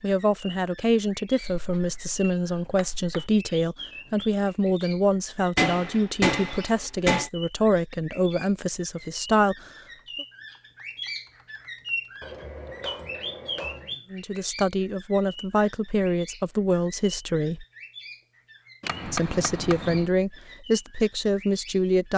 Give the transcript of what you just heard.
We have often had occasion to differ from Mr. Symonds on questions of detail, and we have more than once felt it our duty to protest against the rhetoric and overemphasis of his style, into the study of one of the vital periods of the world's history. Simplicity of rendering is the picture of Miss Juliet